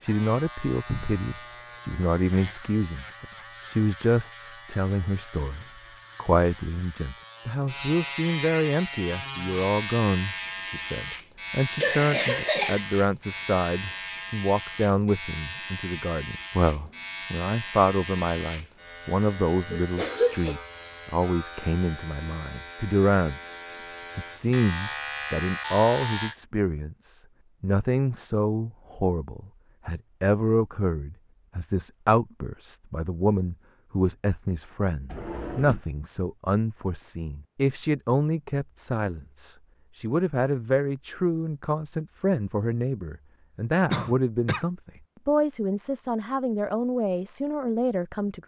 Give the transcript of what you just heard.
She did not appeal for pity. She was not even excusing herself. She was just telling her story, quietly and gently. "The house will seem very empty after you are all gone," she said. And she turned at Durrance's side and walked down with him into the garden. "Well, when I thought over my life, one of those little streets always came into my mind." To Durrance, it seemed that in all his experience, nothing so horrible had ever occurred as this outburst by the woman who was Ethne's friend. Nothing so unforeseen. If she had only kept silence, she would have had a very true and constant friend for her neighbor, and that would have been something. Boys who insist on having their own way sooner or later come to